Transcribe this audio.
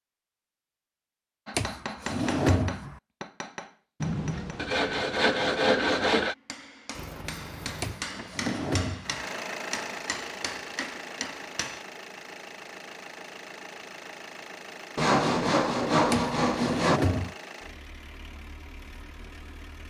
(no speech)